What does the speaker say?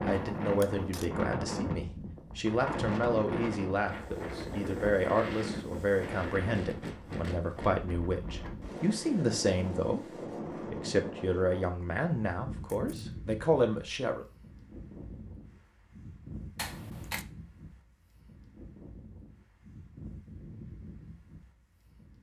I didn't know whether you'd be glad to see me." She laughed her mellow, easy laugh that was either very artless or very comprehending. One never quite knew which. "You seem the same, though. Except you're a young man now, of course." "They call him Sharon."